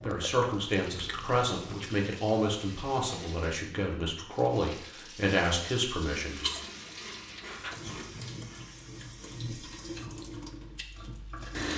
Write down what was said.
There are circumstances at present which make it almost impossible that I should go to Mr. Crawley and ask his permission.